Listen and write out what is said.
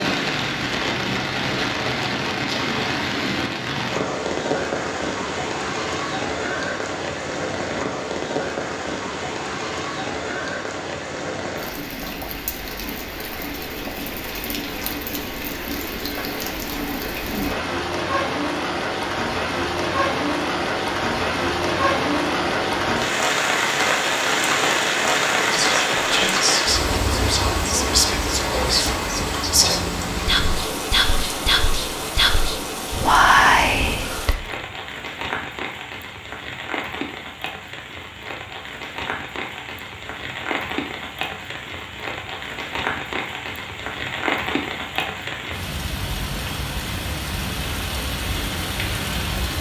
(no speech)